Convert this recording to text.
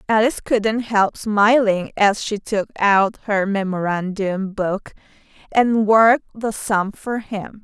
Alice couldn't help smiling as she took out her memorandum book and worked the sum for him.